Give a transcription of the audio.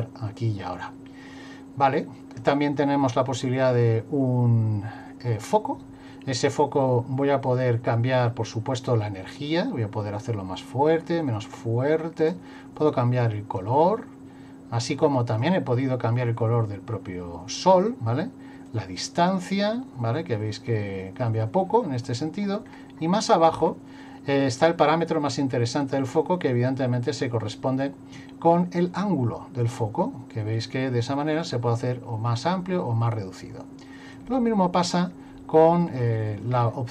aquí y ahora. Vale, también tenemos la posibilidad de un foco. Ese foco voy a poder cambiar, por supuesto, la energía. Voy a poder hacerlo más fuerte, menos fuerte. Puedo cambiar el color, así como también he podido cambiar el color del propio sol, ¿vale? La distancia, ¿vale? Que veis que cambia poco en este sentido. Y más abajo está el parámetro más interesante del foco, que evidentemente se corresponde con el ángulo del foco, que veis que de esa manera se puede hacer o más amplio o más reducido. Lo mismo pasa con la opción